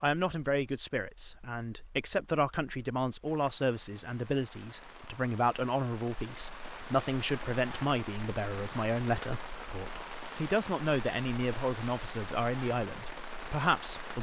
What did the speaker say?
I am not in very good spirits, and except that our country demands all our services and abilities to bring about an honourable peace, nothing should prevent my being the bearer of my own letter. He does not know that any Neapolitan officers are in the island. Perhaps